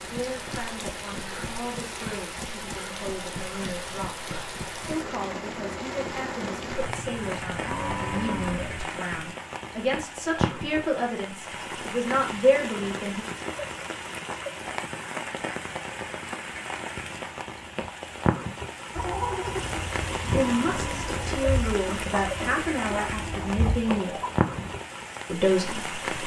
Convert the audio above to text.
Near stands upon all the words to be composed of marine rock, so called because evil captains put sailors on it and leaving it to drown. Against such fearful evidence, it was not their belief in They must stick to your rule about half an hour after the midday meal. For dozing.